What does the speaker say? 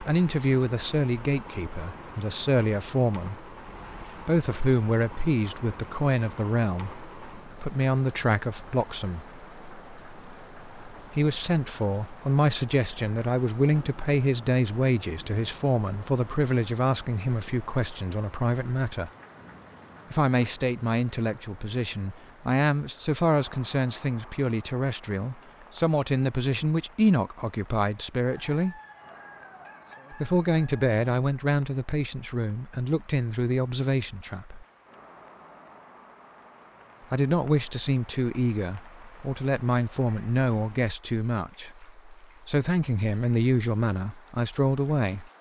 an interview with a surly gatekeeper and a surlier foreman, both of whom were appeased with the coin of the realm, put me on the track of Bloxham. He was sent for on my suggestion that I was willing to pay his day's wages to his foreman for the privilege of asking him a few questions on a private matter. If I may state my intellectual position, I am, so far as concerns things purely terrestrial, somewhat in the position which Enoch occupied spiritually. Before going to bed, I went round to the patient's room and looked in through the observation trap. I did not wish to seem too eager, or to let my informant know or guess too much, so thanking him in the usual manner, I strolled away.